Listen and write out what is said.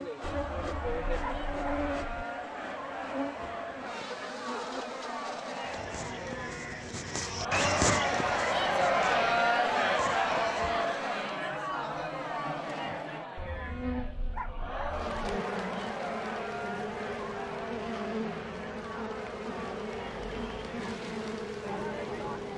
(no speech)